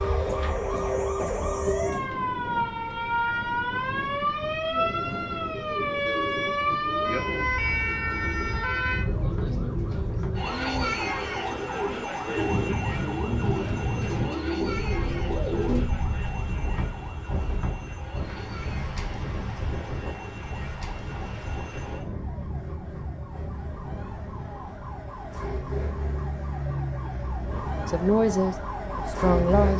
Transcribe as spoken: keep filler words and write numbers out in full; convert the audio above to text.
Yep. Of noises, of strong light.